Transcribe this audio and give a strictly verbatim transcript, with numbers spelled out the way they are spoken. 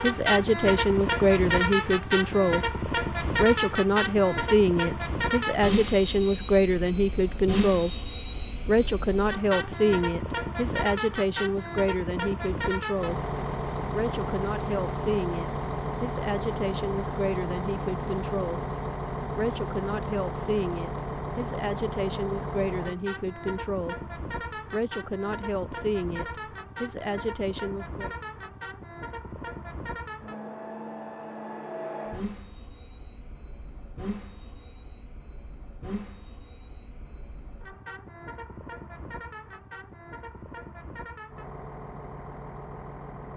His agitation was greater than he could control. Rachel could not help seeing it. His agitation was greater than he could control. Rachel could not help seeing it. His agitation was greater than he could control. Rachel could not help seeing it. His agitation was greater than he could control. Rachel could not help seeing it. His agitation was greater than he could control. Rachel could not help seeing it. His agitation was greater.